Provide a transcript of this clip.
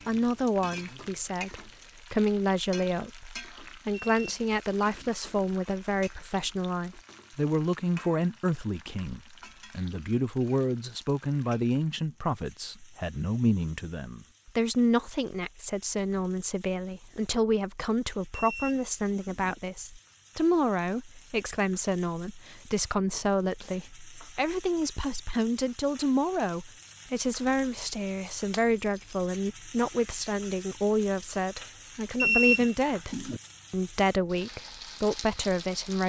"Another one," he said, coming leisurely up, and glancing at the lifeless form with a very professional eye. They were looking for an earthly king, and the beautiful words spoken by the ancient prophets had no meaning to them. "There's nothing next," said Sir Norman severely, "until we have come to a proper understanding about this." "To-morrow?" exclaimed Sir Norman, disconsolately. "Everything is postponed until to-morrow. It is very mysterious and very dreadful, and notwithstanding all you have said, I cannot believe him dead." "And dead a week. Thought better of it and